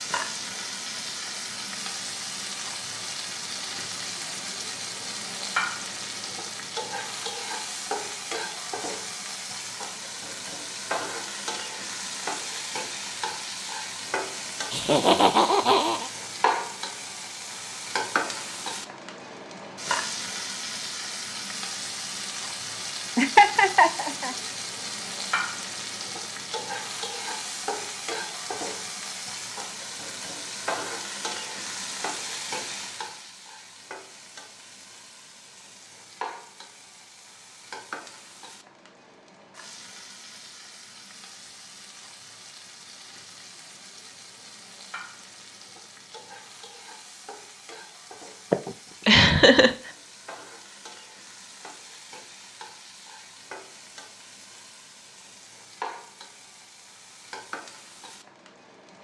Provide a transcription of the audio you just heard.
(no speech)